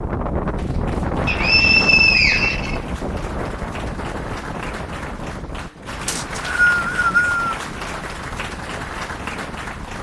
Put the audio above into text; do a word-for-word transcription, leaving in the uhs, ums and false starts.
(no speech)